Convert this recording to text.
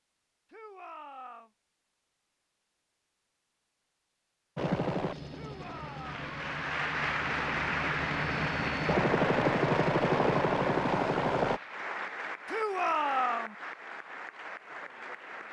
(no speech)